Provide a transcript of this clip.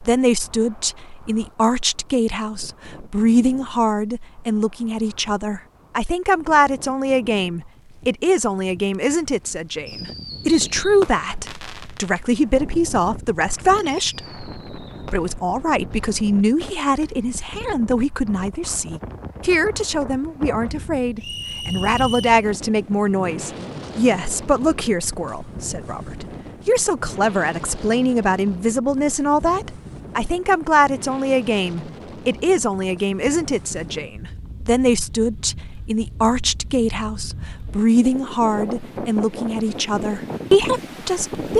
Then they stood in the arched gatehouse, breathing hard and looking at each other. "I think I'm glad it's only a game." "It is only a game, isn't it?" said Jane. "It is true that." Directly he bit a piece off, the rest vanished. But it was all right because he knew he had it in his hand, though he could neither see. "Here to show them we aren't afraid, and rattle the daggers to make more noise." "Yes, but look here, Squirrel," said Robert. "You're so clever at explaining about invisibleness and all that." "I think I'm glad it's only a game." "It is only a game, isn't it?" said Jane. Then they stood in the arched gatehouse, breathing hard and looking at each other. "We have just been